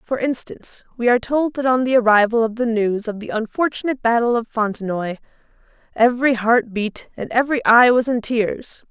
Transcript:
For instance, we are told that on the arrival of the news of the unfortunate Battle of Fontenoy, every heart beat and every eye was in tears,